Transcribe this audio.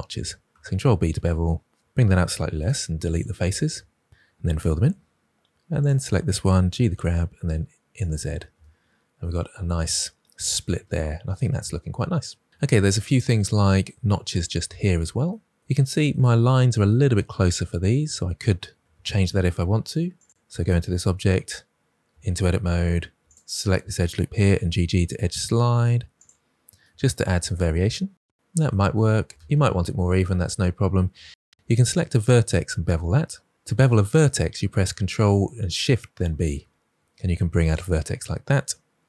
arches. So Control B to bevel, bring that out slightly less and delete the faces, and then fill them in. And then select this one, G the crab, and then in the Z. And we've got a nice split there, and I think that's looking quite nice. Okay, there's a few things like notches just here as well. You can see my lines are a little bit closer for these, so I could change that if I want to. So go into this object, into edit mode, select this edge loop here and GG to edge slide, just to add some variation. That might work. You might want it more even, that's no problem. You can select a vertex and bevel that. To bevel a vertex, you press Control and Shift then B, and you can bring out a vertex like that.